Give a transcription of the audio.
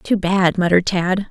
"Too bad," muttered Tad.